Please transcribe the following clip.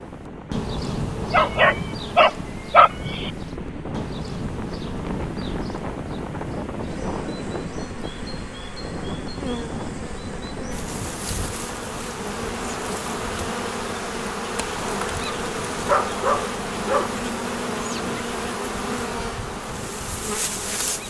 (no speech)